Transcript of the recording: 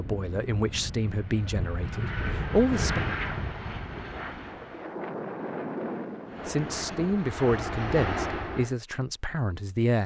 boiler in which steam had been generated. Since steam, before it is condensed, is as transparent as the air.